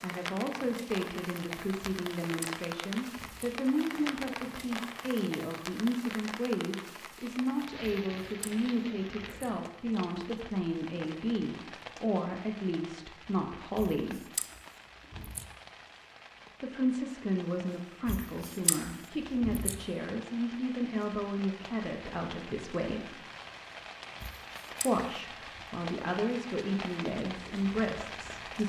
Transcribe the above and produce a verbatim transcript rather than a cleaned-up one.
I have also stated in the preceding demonstration that the movement of the piece A of the incident wave is not able to communicate itself beyond the plane A B, or at least not wholly. The Franciscan was in a frightful humor, kicking at the chairs and even elbowing a cadet out of this wave. Wash, while the others were eating legs and breasts, he